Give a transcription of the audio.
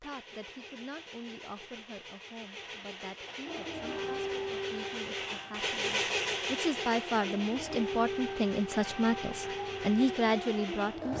thought that he could not only offer her a home, but that he had some prospect of making it a happy one, which is by far the most important thing in such matters, and he gradually brought himself